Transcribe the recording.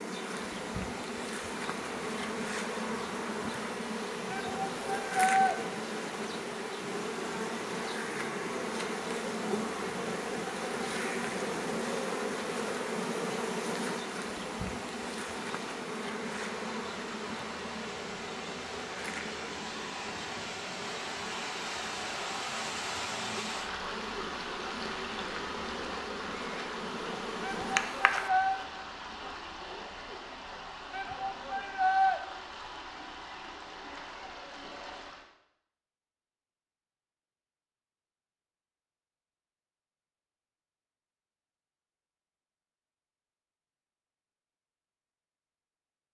(no speech)